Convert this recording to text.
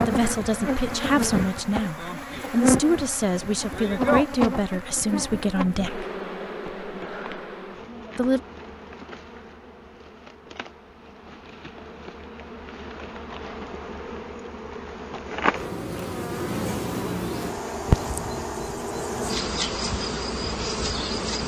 The vessel doesn't pitch half so much now, and the stewardess says we shall feel a great deal better as soon as we get on deck.